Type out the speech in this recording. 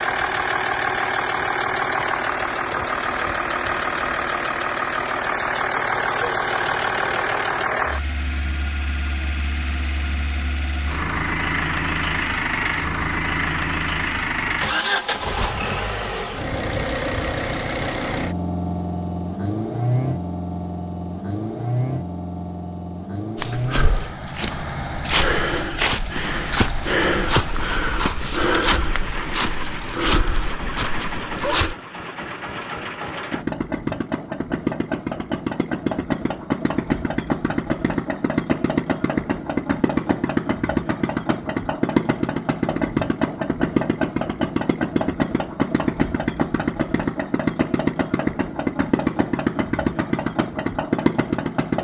(no speech)